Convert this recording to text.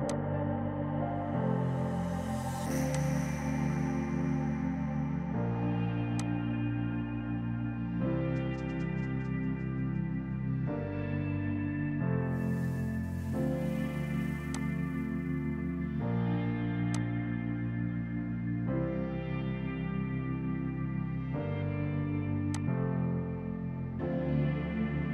(no speech)